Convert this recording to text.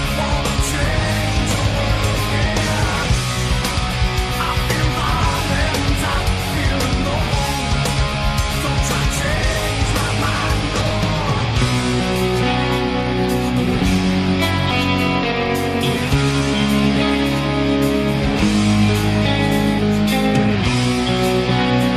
(no speech)